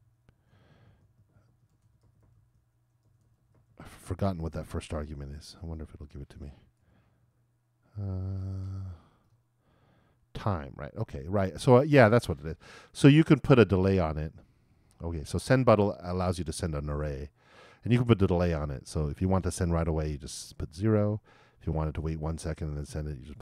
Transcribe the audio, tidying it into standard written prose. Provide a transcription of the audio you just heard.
I've forgotten what that first argument is. I wonder if it'll give it to me. Time, right? Okay, right. So yeah, that's what it is. So you can put a delay on it. Okay, so sendBut allows you to send an array, and you can put a delay on it. So if you want to send right away, you just put 0. If you wanted to wait 1 second and then send it, you just